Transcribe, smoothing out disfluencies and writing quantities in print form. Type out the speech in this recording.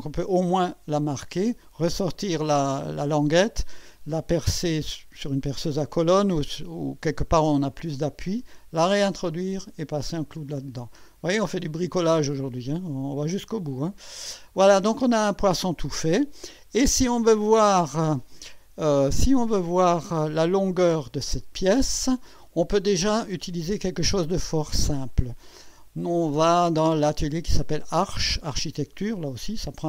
on peut au moins la marquer, ressortir la languette, la percer sur une perceuse à colonne ou quelque part où on a plus d'appui, la réintroduire et passer un clou là-dedans. Vous voyez, on fait du bricolage aujourd'hui, hein, on va jusqu'au bout. Hein. Voilà, donc on a un poisson tout fait. Et si on veut voir la longueur de cette pièce, on peut déjà utiliser quelque chose de fort simple. On va dans l'atelier qui s'appelle Architecture, là aussi, ça prend